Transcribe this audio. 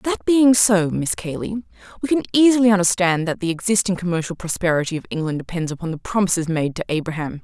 That being so, Miss Cayley, we can easily understand that the existing commercial prosperity of England depends upon the promises made to Abraham.